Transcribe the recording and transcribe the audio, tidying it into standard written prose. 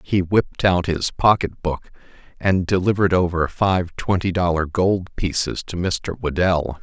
He whipped out his pocketbook and delivered over 5 $20 gold pieces to Mr. Waddell,